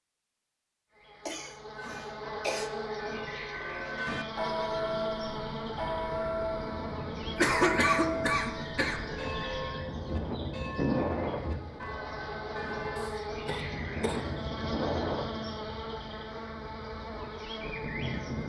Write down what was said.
(no speech)